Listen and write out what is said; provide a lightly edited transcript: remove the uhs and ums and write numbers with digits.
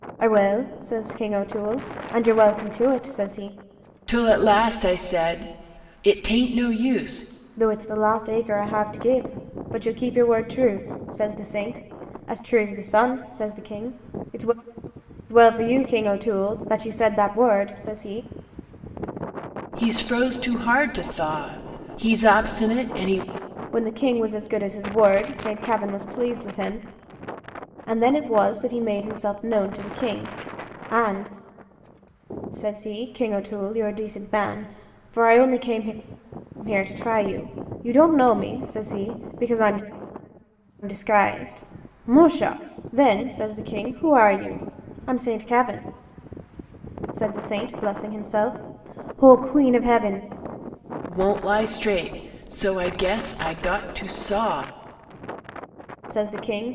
"I will," says King O'Toole, "and you're welcome to it," says he. "Till at last," I said, "it tain't no use, though it's the last acre I have to give. But you'll keep your word true," says the saint. "As true as the sun," says the king. "It's well for you, King O'Toole, that you said that word," says he. "He's froze too hard to thaw. He's obstinate, and he—" When the king was as good as his word, St. Kavin was pleased with him, and then it was that he made himself known to the king. "And," says he, "King O'Toole, you're a decent man, for I only came here to try you. You don't know me," says he, "because I'm disguised." "Musha! Then," says the king, "who are you?" "I'm St. Kavin," said the saint, blessing himself. "Oh, Queen of Heaven!" "Won't lie straight, so I guess I got to saw," says the king,